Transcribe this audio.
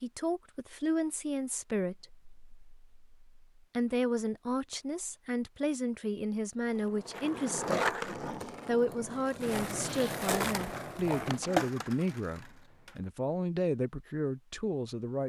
He talked with fluency and spirit, and there was an archness and pleasantry in his manner which interested, though it was hardly understood by her. He had concerted with the Negro, and the following day they procured tools of the right